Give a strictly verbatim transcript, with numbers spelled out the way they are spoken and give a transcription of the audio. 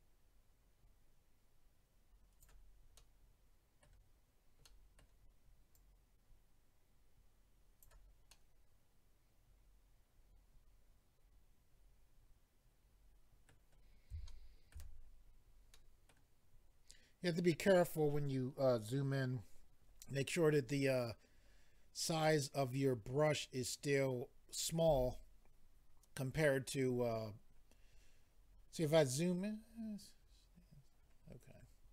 You have to be careful when you uh, zoom in. Make sure that the uh, size of your brush is still small compared to, uh, see if I zoom in, okay.